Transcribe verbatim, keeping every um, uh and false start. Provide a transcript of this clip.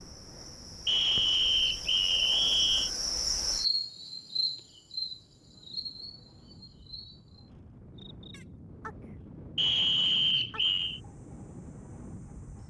(no speech)